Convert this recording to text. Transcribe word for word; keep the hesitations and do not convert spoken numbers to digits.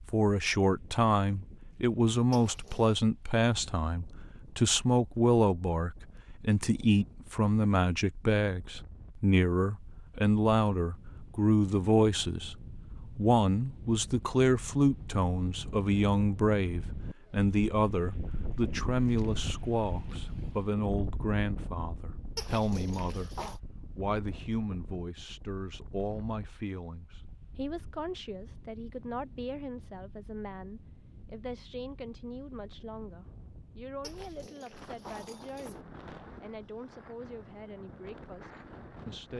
For a short time, it was a most pleasant pastime to smoke willow bark and to eat from the magic bags. Nearer and louder grew the voices. One was the clear flute tones of a young brave, and the other the tremulous squawks of an old grandfather. Tell me, mother, why the human voice stirs all my feelings. He was conscious that he could not bear himself as a man if the strain continued much longer. You're only a little upset by the journey, and I don't suppose you've had any breakfast. Mistake.